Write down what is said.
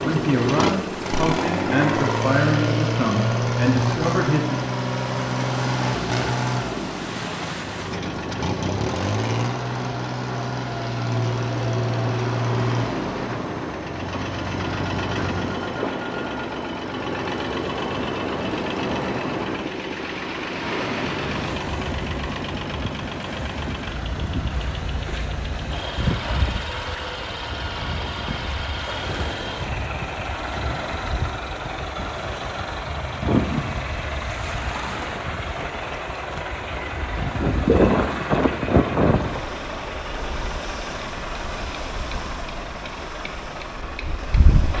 With the erotic, puffing, and perspiring of the summer, and discovered his